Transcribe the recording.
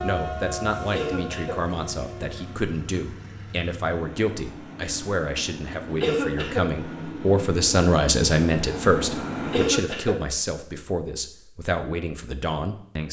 No, that's not like Dmitry Karamazov that he couldn't do. And if I were guilty, I swear I shouldn't have waited for your coming, or for the sunrise as I meant at first, but should have killed myself before this, without waiting for the dawn. Thanks.